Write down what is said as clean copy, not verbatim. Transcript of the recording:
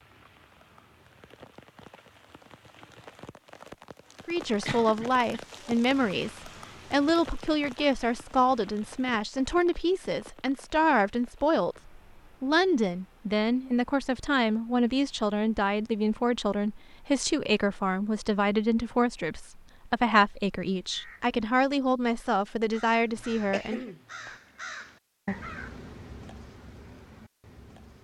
Creatures full of life and memories, and little peculiar gifts are scalded and smashed and torn to pieces and starved and spoiled. London! Then, in the course of time, one of these children died, leaving 4 children. His 2-acre farm was divided into 4 strips of a ½ acre each. I can hardly hold myself for the desire to see her and